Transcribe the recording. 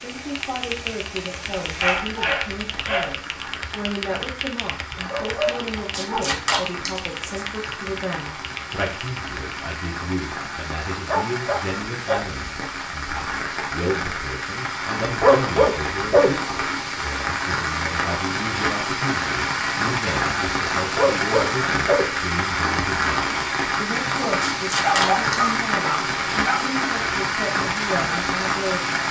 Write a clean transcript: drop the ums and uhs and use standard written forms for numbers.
Timothy fought his way through the snow boldly to the king's palace, where he met with Tim Moth, and so smote him with the middle that he toppled senseless to the ground. But I keep here my big wound, and that is real genuine iron. You can drill the person, and then bring me over and fix it. Or I simply know how to use it opportunely, and again it will help later or different, soon doing the job. The next day, with the father came riding, and Tim's horse was set in the heat oven on a blaze.